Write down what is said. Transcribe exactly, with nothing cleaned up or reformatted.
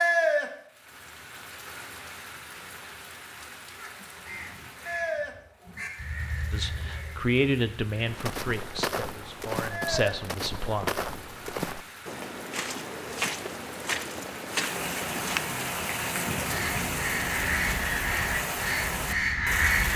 Created a demand for freaks that was far in excess of the supply.